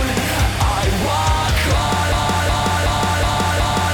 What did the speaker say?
(no speech)